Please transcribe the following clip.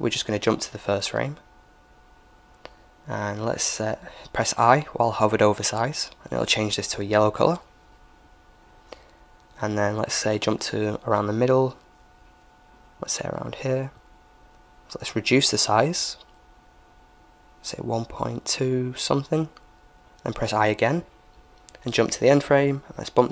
we're just going to jump to the first frame, and let's press I while hovered over size, and it'll change this to a yellow colour. And then let's say jump to around the middle, let's say around here. So let's reduce the size, say 1.2 something, and press I again, and jump to the end frame, and let's bump